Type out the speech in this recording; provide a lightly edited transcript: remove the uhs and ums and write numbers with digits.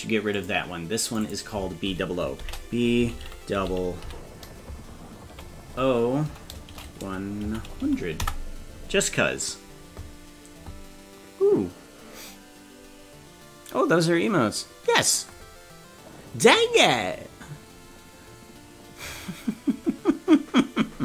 to get rid of that one. This one is called B-double-O. B-double-O 100. Just cuz. Ooh. Oh, those are emotes. Yes! Dang it!